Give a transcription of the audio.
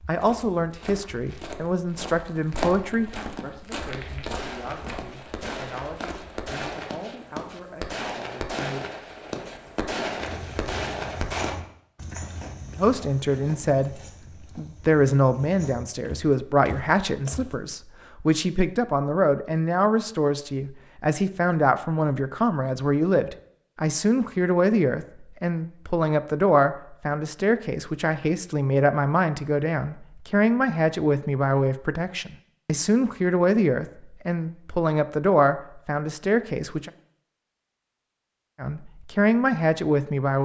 I also learned history and was instructed in poetry, versification, geography, ethnology, and even all the outdoor activities included. The host entered and said, "There is an old man downstairs who has brought your hatchet and slippers, which he picked up on the road, and now restores to you, as he found out from one of your comrades where you lived." I soon cleared away the earth, and pulling up the door, found a staircase which I hastily made up my mind to go down, carrying my hatchet with me by way of protection. I soon cleared away the earth, and pulling up the door, found a staircase which I carrying my hatchet with me by